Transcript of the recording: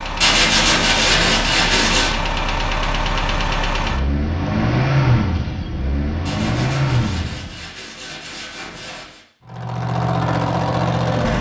(no speech)